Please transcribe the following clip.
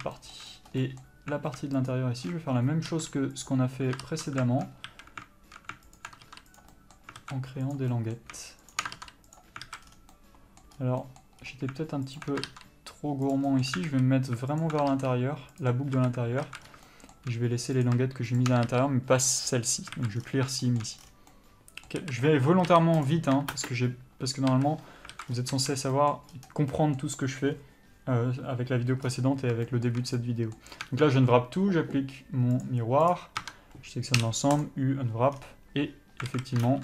partie. Et la partie de l'intérieur ici, je vais faire la même chose que ce qu'on a fait précédemment, en créant des languettes. Alors, j'étais peut-être un petit peu trop gourmand ici, je vais me mettre vraiment vers l'intérieur, la boucle de l'intérieur. Je vais laisser les languettes que j'ai mises à l'intérieur, mais pas celle-ci. Donc je vais clear sim ici. Okay. Je vais volontairement vite, hein, parce que normalement, vous êtes censé savoir comprendre tout ce que je fais avec la vidéo précédente et avec le début de cette vidéo. Donc là, je unwrap tout, j'applique mon miroir, je sélectionne l'ensemble, U unwrap, et effectivement,